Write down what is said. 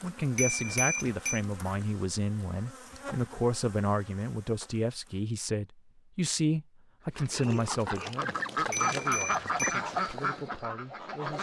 One can guess exactly the frame of mind he was in when, in the course of an argument with Dostoevsky, he said, "You see, I consider myself ignorant to every argument, political party, or his